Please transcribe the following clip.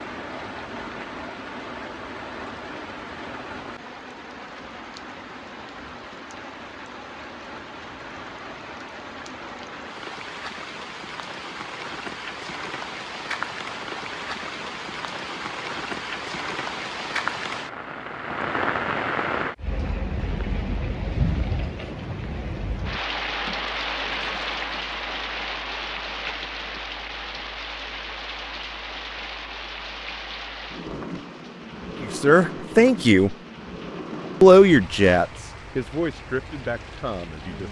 Sir, thank you. Blow your jets. His voice drifted back to Tom as he just